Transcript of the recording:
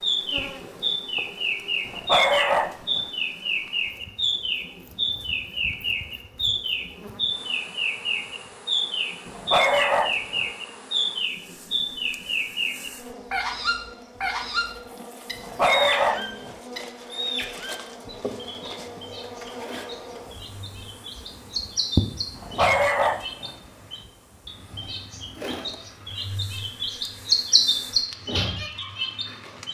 (no speech)